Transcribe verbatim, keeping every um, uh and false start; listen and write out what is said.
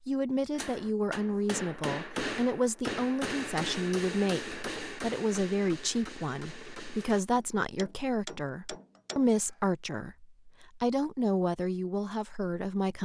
You admitted that you were unreasonable, and it was the only concession you would make, that it was a very cheap one, because that's not your character. Miss Archer, I don't know whether you will have heard of my company.